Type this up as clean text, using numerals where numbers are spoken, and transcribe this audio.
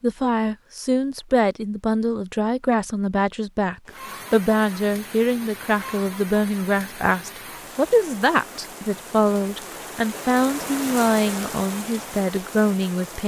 The fire soon spread in the bundle of dry grass on the badger's back. The badger, hearing the crackle of the burning grass, asked, "What is that?" that followed, and found him lying on his bed groaning with pain.